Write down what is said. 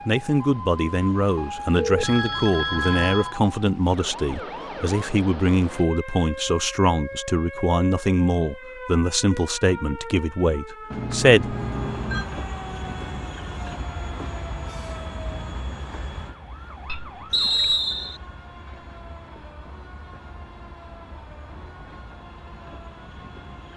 Nathan Goodbody then rose and, addressing the court with an air of confident modesty, as if he were bringing forward a point so strong as to require nothing more than the simple statement to give it weight, said,